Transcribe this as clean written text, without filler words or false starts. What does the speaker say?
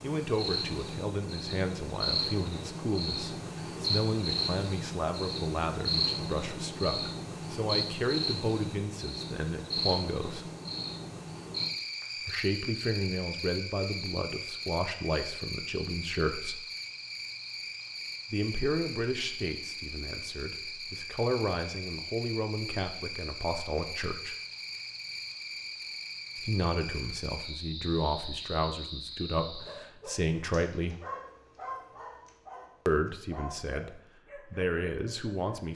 He went over to it, held it in his hands a while, feeling its coolness, smelling the clammy slaver of the lather in which the brush was struck. So I carried the boat of incense then at Kwongo's. Her shapely fingernails reddened by the blood of squashed lice from the children's shirts. The Imperial British State, Stephen answered, is color rising in the Holy Roman Catholic and Apostolic Church. He nodded to himself as he drew off his trousers and stood up, saying tritely, "Stephen said, there is who wants me